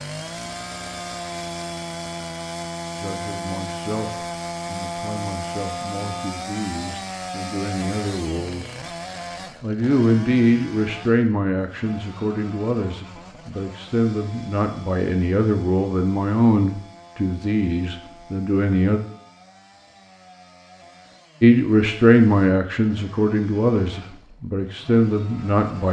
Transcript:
such as myself and apply myself more to these than to any other rules. I do indeed restrain my actions according to others, but extend them not by any other rule than my own to these than to any other. I restrain my actions according to others, but extend them not by